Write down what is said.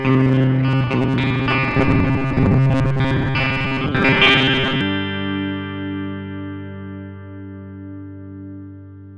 (no speech)